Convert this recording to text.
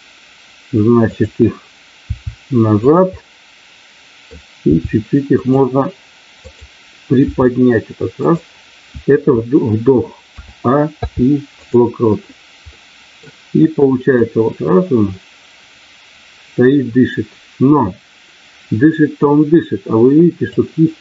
значит, их назад. И чуть-чуть их можно приподнять. Вот раз. Это вдох. А и блок рот. И получается вот раз он стоит, дышит. Но дышит-то он дышит. А вы видите, что кисть